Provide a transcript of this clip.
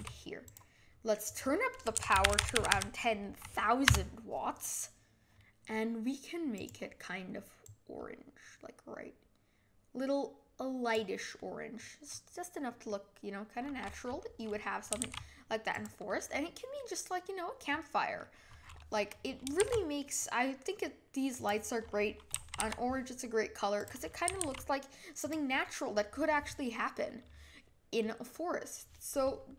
here. Let's turn up the power to around 10,000 watts. And we can make it kind of orange, like a lightish orange. Just enough to look, you know, kind of natural, that you would have something like that in a forest. And it can be just like, you know, a campfire. Like, it really makes, I think these lights are great. On orange, it's a great color because it kind of looks like something natural that could actually happen in a forest. So